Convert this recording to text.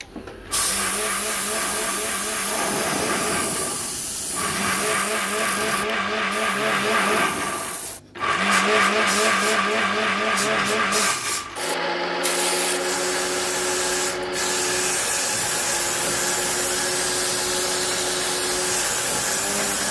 (no speech)